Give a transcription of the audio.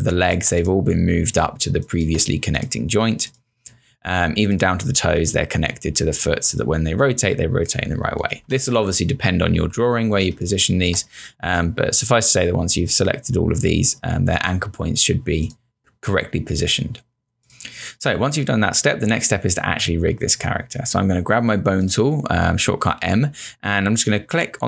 The legs, they've all been moved up to the previously connecting joint. Even down to the toes, they're connected to the foot so that when they rotate in the right way. This will obviously depend on your drawing, where you position these, but suffice to say that once you've selected all of these, their anchor points should be correctly positioned. So once you've done that step, the next step is to actually rig this character. So I'm going to grab my bone tool, shortcut M, and I'm just going to click on